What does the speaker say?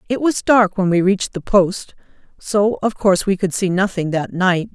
It was dark when we reached the post, so of course we could see nothing that night.